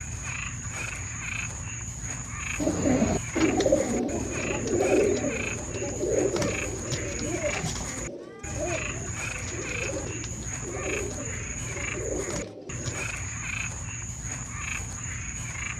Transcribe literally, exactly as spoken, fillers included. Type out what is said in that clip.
(no speech)